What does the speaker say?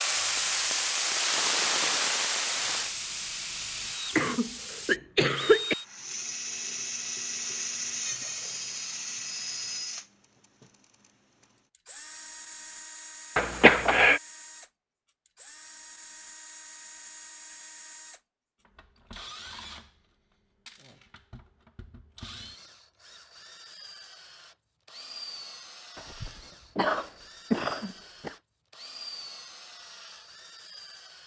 (no speech)